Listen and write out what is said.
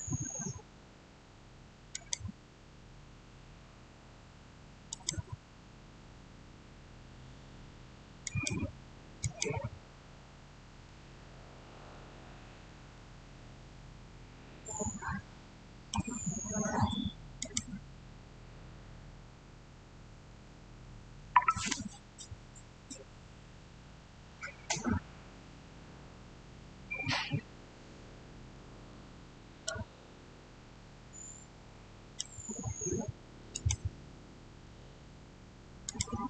(no speech)